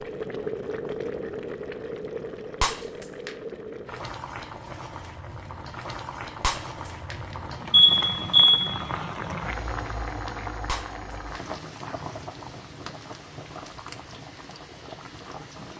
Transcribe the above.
(no speech)